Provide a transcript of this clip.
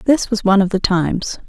This was one of the times.